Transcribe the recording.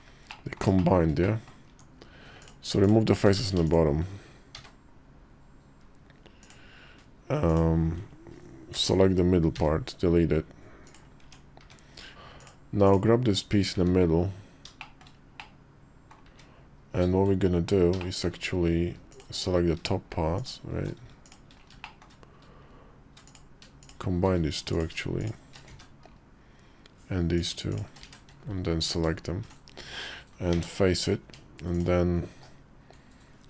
They combined, yeah? So remove the faces in the bottom. Select the middle part, delete it. Now grab this piece in the middle, and what we're gonna do is actually select the top parts, right? Combine these two actually, and these two, and then select them and face it, and then